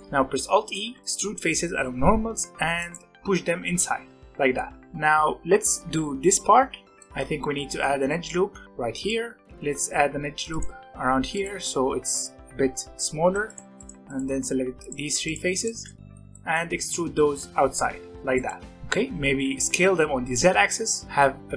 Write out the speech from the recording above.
Now press Alt-E, extrude faces along normals and push them inside, like that. Now let's do this part. I think we need to add an edge loop right here. Let's add an edge loop around here so it's a bit smaller, and then select these 3 faces and extrude those outside, like that. Okay, maybe scale them on the Z-axis, have a